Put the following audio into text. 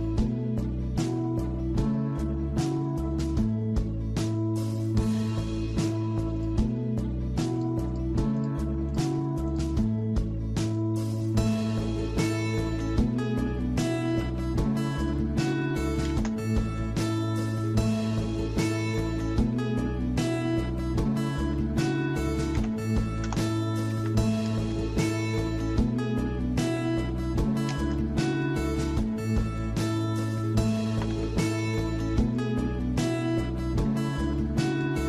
(no speech)